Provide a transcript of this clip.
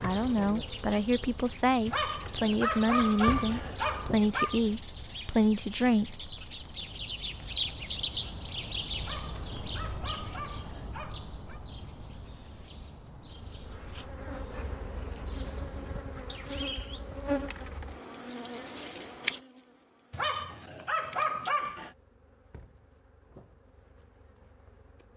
I don't know, but I hear people say plenty of money in England, plenty to eat, plenty to drink.